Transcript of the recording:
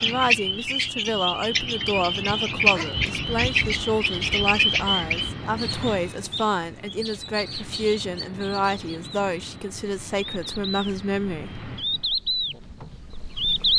Rising, Mrs. Travilla opened the door of another closet, displaying to the Chilterns delighted eyes other toys as fine and in as great profusion and variety as those she considered sacred to her mother's memory.